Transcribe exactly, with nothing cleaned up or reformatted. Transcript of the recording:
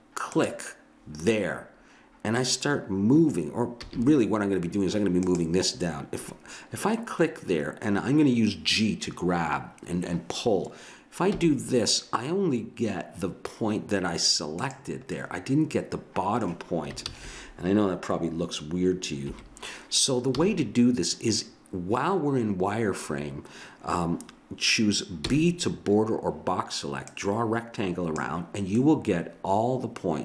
click there. And I start moving, or really what I'm going to be doing is I'm going to be moving this down. If, if I click there, and I'm going to use G to grab and, and pull, if I do this, I only get the point that I selected there. I didn't get the bottom point. And I know that probably looks weird to you. So the way to do this is, while we're in wireframe, um, choose B to border or box select, draw a rectangle around, and you will get all the points.